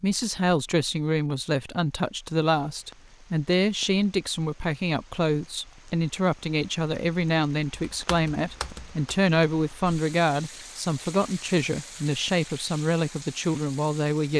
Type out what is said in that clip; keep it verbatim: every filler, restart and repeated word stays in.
Missus Hale's dressing room was left untouched to the last, and there she and Dixon were packing up clothes and interrupting each other every now and then to exclaim at, and turn over with fond regard, some forgotten treasure in the shape of some relic of the children while they were yet